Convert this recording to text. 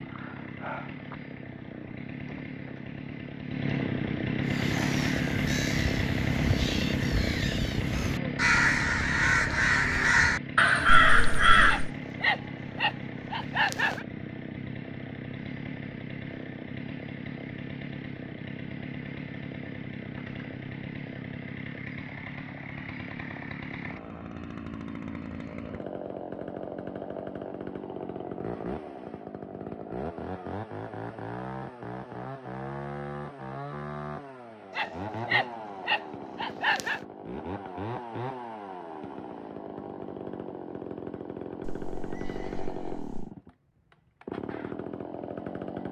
(no speech)